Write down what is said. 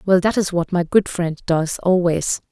Well, that is what my good friend does always.